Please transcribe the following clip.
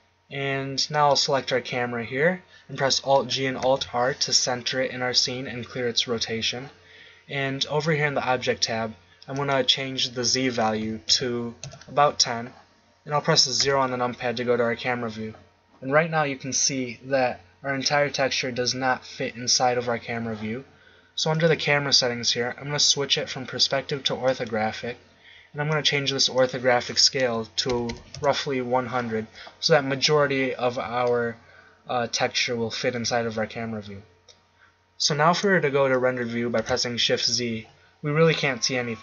And now I'll select our camera here and press Alt-G and Alt-R to center it in our scene and clear its rotation. And over here in the Object tab, I'm going to change the Z value to about 10, and I'll press 0 on the numpad to go to our camera view. And right now you can see that our entire texture does not fit inside of our camera view. So under the camera settings here, I'm going to switch it from perspective to orthographic, and I'm going to change this orthographic scale to roughly 100 so that majority of our texture will fit inside of our camera view. So now if we were to go to render view by pressing Shift Z, we really can't see anything.